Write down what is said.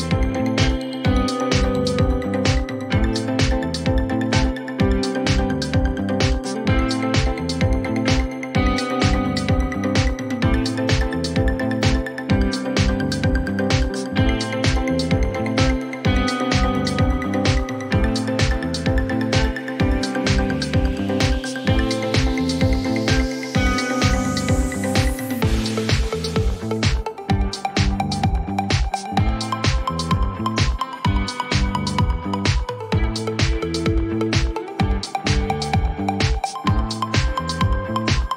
(no speech)